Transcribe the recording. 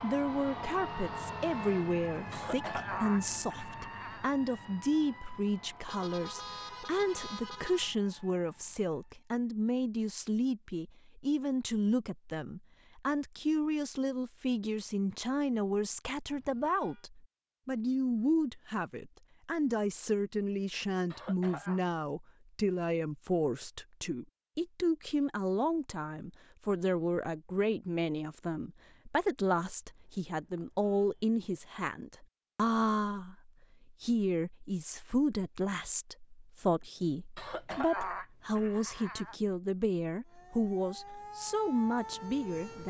There were carpets everywhere, thick and soft, and of deep, rich colors, and the cushions were of silk, and made you sleepy even to look at them, and curious little figures in china were scattered about. But you would have it, and I certainly shan't move now till I am forced to." It took him a long time, for there were a great many of them, but at last he had them all in his hand. "Ah, here is food at last," thought he. But how was he to kill the bear, who was so much bigger